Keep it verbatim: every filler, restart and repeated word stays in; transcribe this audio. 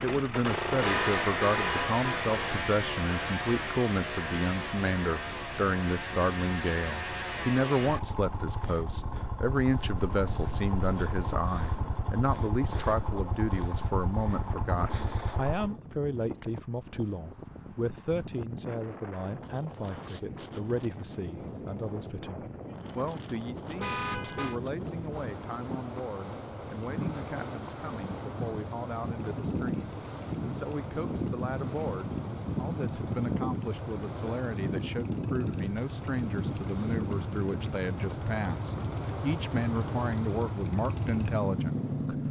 It would have been aesthetic to have regarded the calm self-possession and complete coolness of the young commander during this startling gale. He never once left his post. Every inch of the vessel seemed under his eye, and not the least trifle of duty was for a moment forgotten. "I am very lately from off Toulon, with thirteen sail of the line and five frigates ready for sea, and others fitting." "Well, do ye see, we were lazing away time on board, and waiting the captain's coming before we hauled out into the stream, and so we coaxed the lad aboard." All this had been accomplished with a celerity that showed the crew to be no strangers to the maneuvers through which they had just passed, each man requiring to work with marked intelligence.